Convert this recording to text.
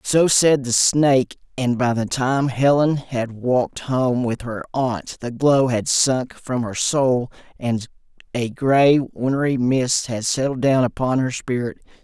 So said the snake, and by the time Helen had walked home with her aunt, the glow had sunk from her soul, and a gray, wintry mist had settled down upon her spirit.